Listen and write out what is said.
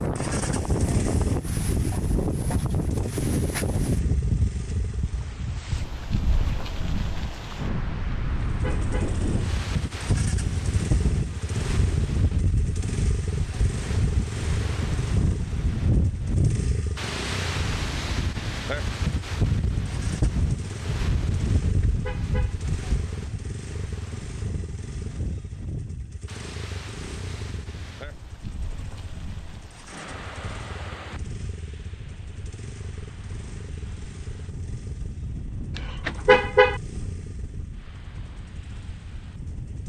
(no speech)